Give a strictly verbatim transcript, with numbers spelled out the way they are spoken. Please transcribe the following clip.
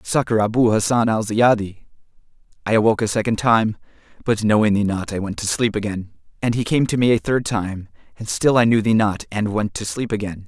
Succor Abu Hassan al-Ziyadi. I awoke a second time, but knowing thee not I went to sleep again. And he came to me a third time, and still I knew thee not, and went to sleep again.